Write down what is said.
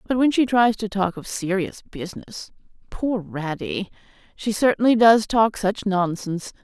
But when she tries to talk of serious business, poor Ratty, she certainly does talk such nonsense